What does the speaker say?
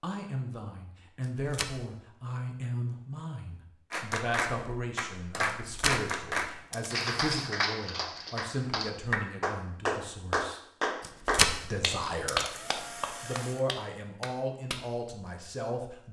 I am thine, and therefore I am mine. The vast operation of the spiritual, as of the physical world, are simply a turning again to the source. Desire. The more I am all in all to myself,